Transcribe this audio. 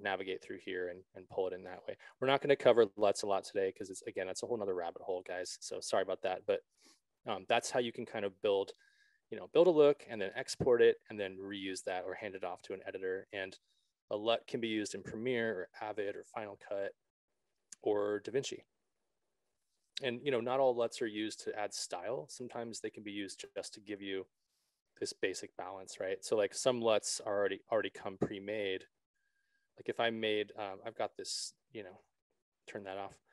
navigate through here and pull it in that way. We're not going to cover LUTs a lot today because it's, again, that's a whole nother rabbit hole, guys. So sorry about that, but that's how you can kind of build a look and then export it and then reuse that or hand it off to an editor. And a LUT can be used in Premiere or Avid or Final Cut or DaVinci. And, not all LUTs are used to add style. Sometimes they can be used just to give you this basic balance, right? So like some LUTs are already come pre-made. Like if I made, I've got this, turn that off.